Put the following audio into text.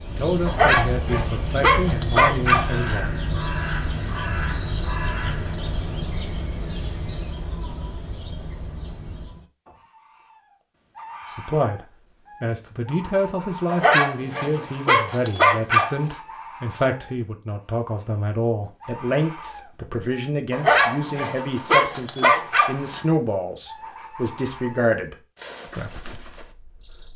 told us that they have been suspecting a small event involved. She cried. As to the details of his life during these years, he was very reticent. In fact, he would not talk of them at all. At length, the provision against using heavy substances in the snowballs was disregarded.